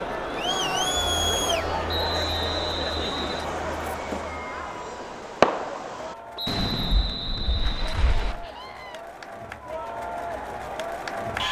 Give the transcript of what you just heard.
(no speech)